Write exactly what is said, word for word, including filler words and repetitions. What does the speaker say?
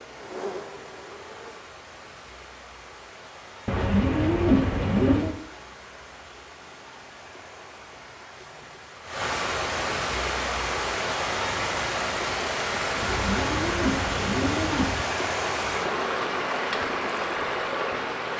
(no speech)